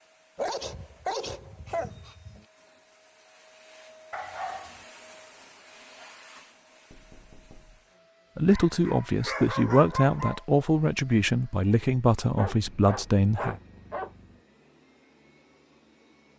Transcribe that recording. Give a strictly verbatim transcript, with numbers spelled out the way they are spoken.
Like, like, huh. A little too obvious that she worked out that awful retribution by licking butter off his blood-stained hand.